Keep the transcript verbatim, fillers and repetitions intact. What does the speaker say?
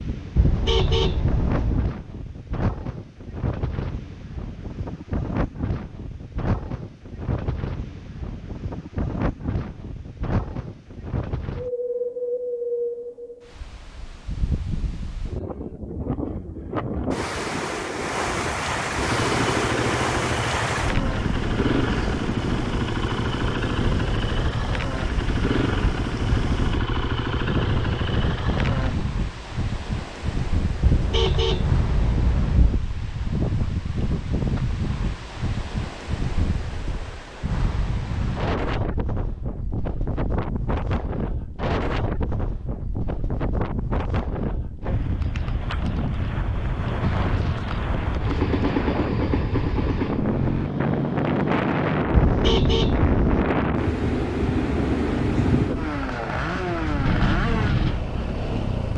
(no speech)